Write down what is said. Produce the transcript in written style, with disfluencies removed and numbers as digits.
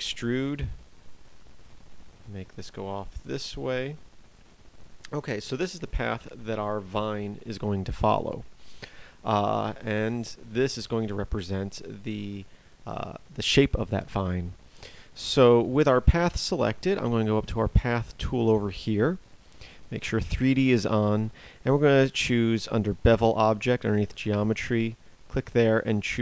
extrude. Make this go off this way. Okay, so this is the path that our vine is going to follow. And this is going to represent the shape of that vine. So with our path selected, I'm going to go up to our path tool over here. Make sure 3D is on, and we're going to choose under bevel object underneath geometry. Click there and choose